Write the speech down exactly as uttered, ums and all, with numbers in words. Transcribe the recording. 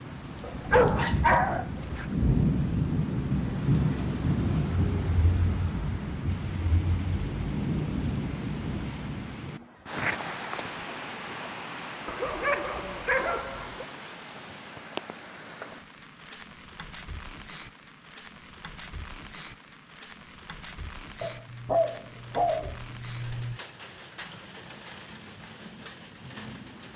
(no speech)